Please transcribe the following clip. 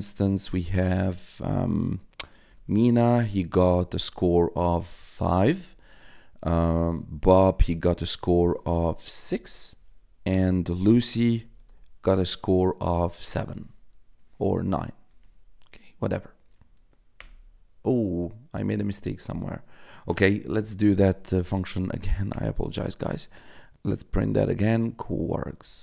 instance, we have Mina, he got a score of 5. Bob, he got a score of 6. And Lucy got a score of 7 or 9. Okay, whatever. Oh, I made a mistake somewhere. Okay, let's do that function again. I apologize, guys. Let's print that again. Quarks.